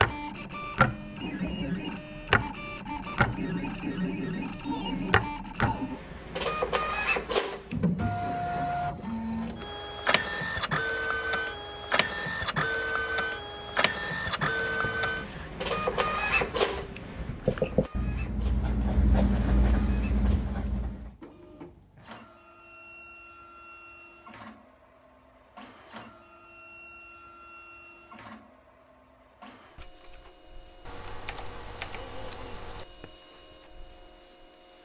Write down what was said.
(no speech)